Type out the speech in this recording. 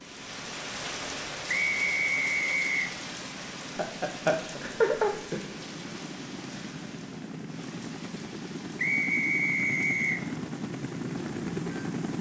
(no speech)